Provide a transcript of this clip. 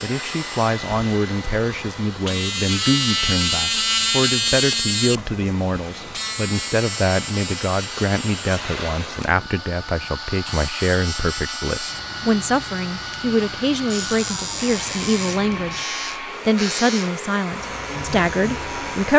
But if she flies onward and perishes midway, then do ye turn back, for it is better to yield to the immortals. But instead of that, may the gods grant me death at once, and after death I shall take my share in perfect bliss." When suffering, he would occasionally break into fierce and evil language, then be suddenly silent, staggered, recover